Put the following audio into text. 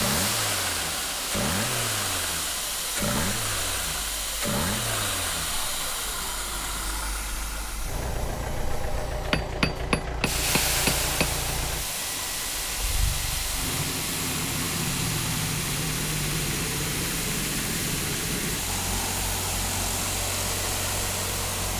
(no speech)